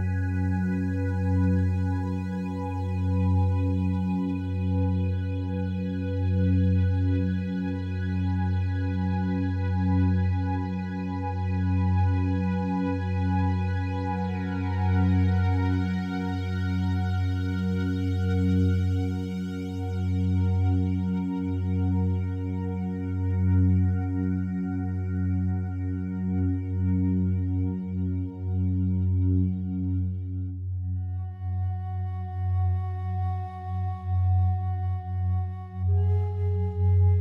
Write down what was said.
(no speech)